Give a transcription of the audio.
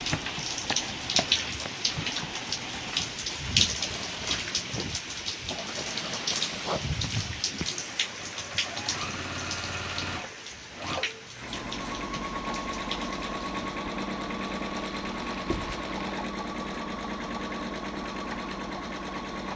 (no speech)